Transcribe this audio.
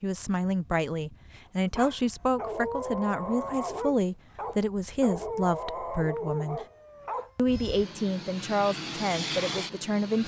He was smiling brightly, and until she spoke, Freckles had not realized fully that it was his loved Bird Woman. Louis XVIII and Charles X, but it was the turn of